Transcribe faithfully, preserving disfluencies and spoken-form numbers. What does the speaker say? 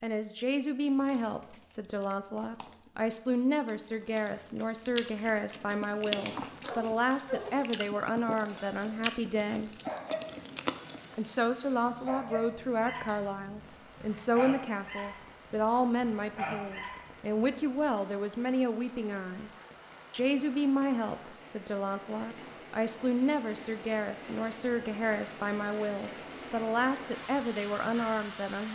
"And as Jesu be my help," said Sir Launcelot, "I slew never Sir Gareth nor Sir Gaheris by my will, but alas that ever they were unarmed that unhappy day." And so Sir Launcelot rode throughout Carlisle, and so in the castle, that all men might behold. And wit you well there was many a weeping eye. "Jesu be my help," said Sir Launcelot, "I slew never Sir Gareth nor Sir Gaheris by my will, but alas that ever they were unarmed that unhappy